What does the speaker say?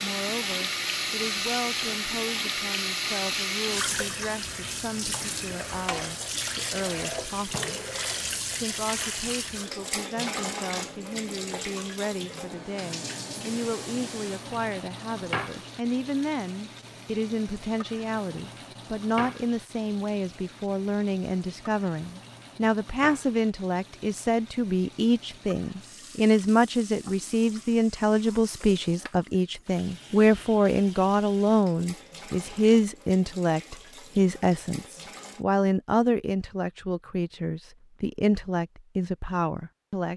Moreover, it is well to impose upon yourself a rule to be dressed at some particular hour, the earliest possible, since occupations will present themselves to hinder your being ready for the day, and you will easily acquire the habit of it. And even then, it is in potentiality, but not in the same way as before learning and discovering. Now the passive intellect is said to be each thing, inasmuch as it receives the intelligible species of each thing. Wherefore in God alone is his intellect, his essence, while in other intellectual creatures the intellect is a power.